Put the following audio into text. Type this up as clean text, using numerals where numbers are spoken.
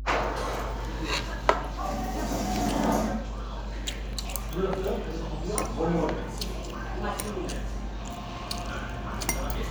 (no speech)